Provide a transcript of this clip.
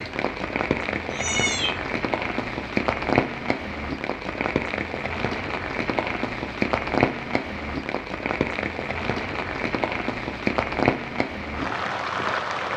(no speech)